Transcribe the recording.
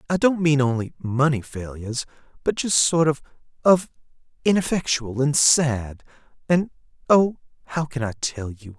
I don't mean only money failures, but just sort of ineffectual and sad, and, oh, how can I tell you?